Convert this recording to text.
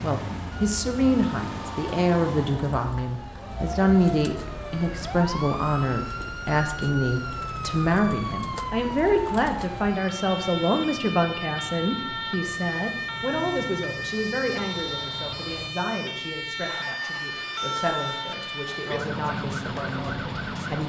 Well, His Serene Highness, the heir of the Duke of Omnium, has done me the inexpressible honor of asking me to marry him. I am very glad to find ourselves alone, Mr. Boncassen, he said. When all this was over, she was very angry with herself for the anxiety she had expressed about Tregear, but settling affairs to which the Earl had not listened for a moment. Had he